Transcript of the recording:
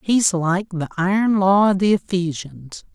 He's like the iron law of the Ephesians.